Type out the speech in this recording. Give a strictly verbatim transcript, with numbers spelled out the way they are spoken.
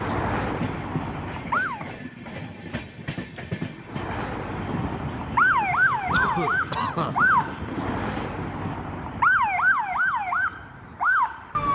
Huh.